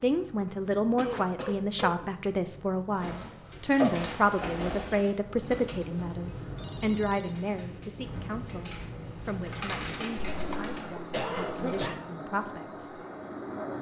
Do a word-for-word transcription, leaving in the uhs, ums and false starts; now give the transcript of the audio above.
Things went a little more quietly in the shop after this for a while. Turnbull probably was afraid of precipitating matters, and driving Mary to seek counsel, from which much danger and his condition and prospects.